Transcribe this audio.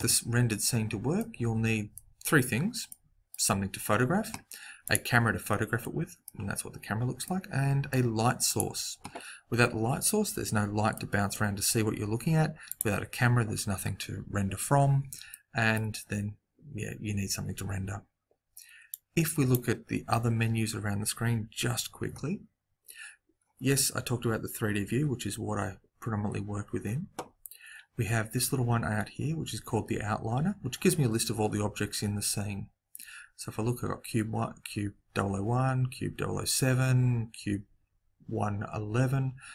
this rendered scene to work, you'll need three things: something to photograph, a camera to photograph it with, and that's what the camera looks like, and a light source. Without the light source, there's no light to bounce around to see what you're looking at. Without a camera, there's nothing to render from, and then you need something to render. If we look at the other menus around the screen just quickly, yes, I talked about the 3D view, which is what I predominantly work within. We have this little one out here, which is called the outliner, which gives me a list of all the objects in the scene. So if I look, I've got cube 1, cube 001, cube 007, cube 111.